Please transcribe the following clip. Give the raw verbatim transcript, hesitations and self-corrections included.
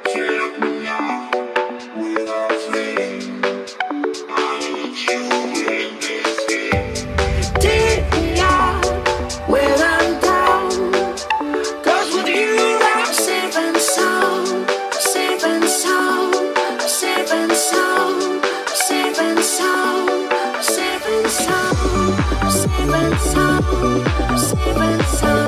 Saving some, saving some.